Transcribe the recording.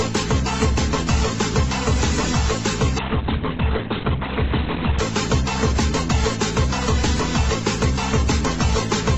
(no speech)